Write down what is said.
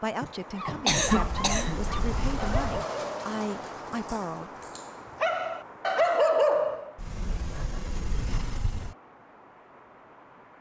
My object in coming this afternoon was to repay the money I borrowed.